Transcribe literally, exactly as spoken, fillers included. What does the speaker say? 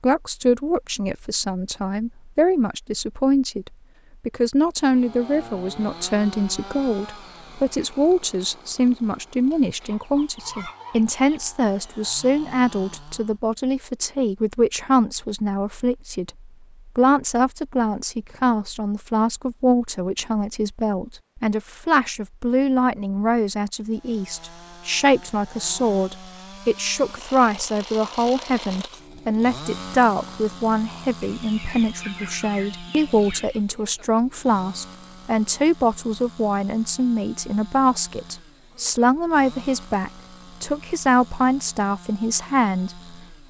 Gluck stood watching it for some time, very much disappointed, because not only the river was not turned into gold, but its waters seemed much diminished in quantity. Intense thirst was soon added to the bodily fatigue with which Hans was now afflicted. Glance after glance he cast on the flask of water which hung at his belt, and a flash of blue lightning rose out of the east, shaped like a sword. It shook thrice over the whole heaven, and left it dark with one heavy impenetrable shade. He poured water into a strong flask, and two bottles of wine and some meat in a basket, slung them over his back, took his alpine staff in his hand,